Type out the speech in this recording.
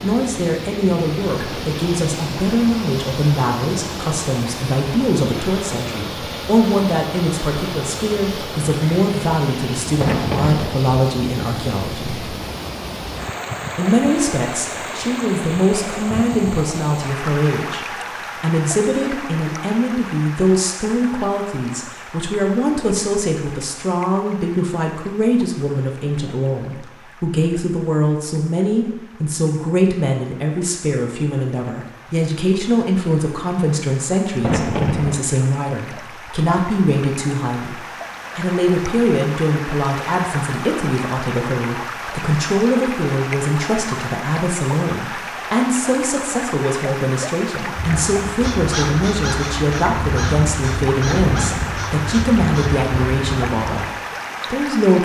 Nor is there any other work that gives us a better knowledge of the manners, customs, and ideals of the 12th century, or one that, in its particular sphere, is of more value to the student of art, philology, and archaeology. In many respects, she was the most commanding personality of her age, and exhibited in an eminent degree those sterling qualities which we are wont to associate with the strong, dignified, courageous woman of ancient Rome, who gave to the world so many and so great men in every sphere of human endeavor. The educational influence of convents during centuries, continues the same writer, cannot be rated too highly. At a later period, during the prolonged absence in Italy of Attila III, the control of the field was entrusted to the abbess alone, and so successful was her administration, and so vigorous were the measures which she adopted against the invading winds, that she commanded the admiration of all. There is no